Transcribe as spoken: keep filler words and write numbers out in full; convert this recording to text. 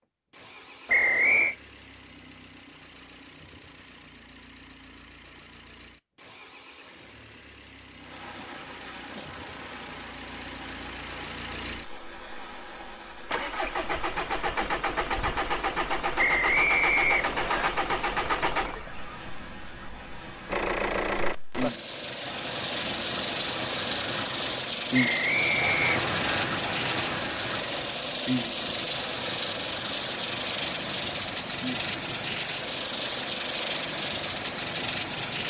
(no speech)